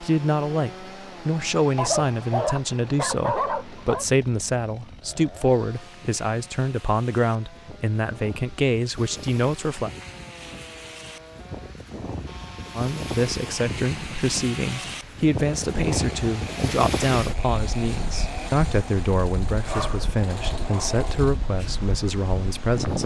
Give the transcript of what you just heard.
did not alight, nor show any sign of an intention to do so, but sate in the saddle, stooped forward, his eyes turned upon the ground, in that vacant gaze which denotes reflection on this eccentric proceeding. He advanced a pace or two, and dropped down upon his knees. Knocked at their door when breakfast was finished, and sent to request Mrs. Rawlins' presence.